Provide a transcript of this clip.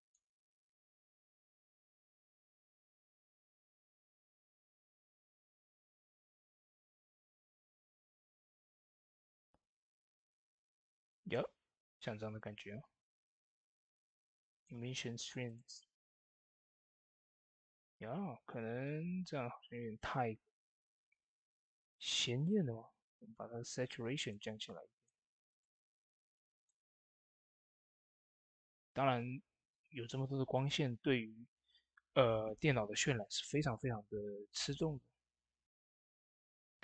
像这样的感觉。Emission strings， 可能这样好像有点太鲜艳了嘛，我们把它的 saturation 降下来一点。当然，有这么多的光线，对于电脑的渲染是非常非常的吃重的。